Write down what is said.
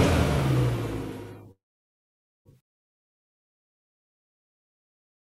(no speech)